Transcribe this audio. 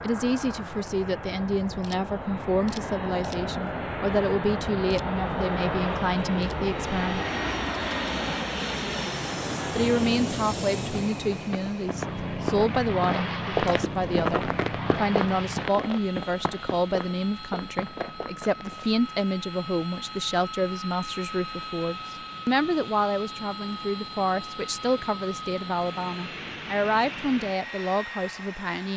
It is easy to foresee that the Indians will never conform to civilization, or that it will be too late whenever they may be inclined to make the experiment. But he remains halfway between the two communities, sold by the one, repulsed by the other, finding not a spot in the universe to call by the name of country, except the faint image of a home which the shelter of his master's roof affords. Remember that while I was travelling through the forests which still cover the state of Alabama, I arrived one day at the log house of a pioneer.